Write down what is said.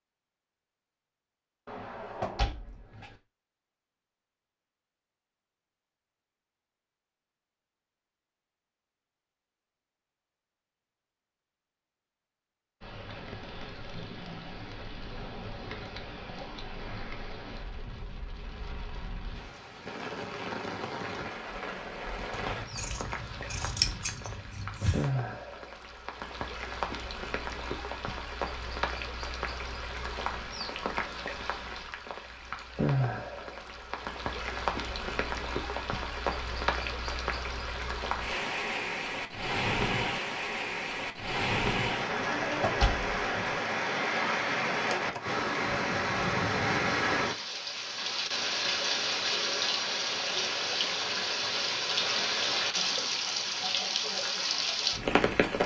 (no speech)